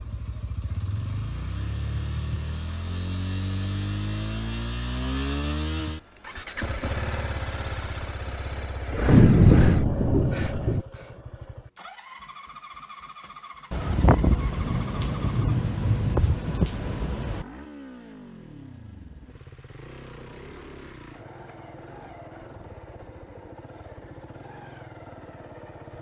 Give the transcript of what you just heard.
(no speech)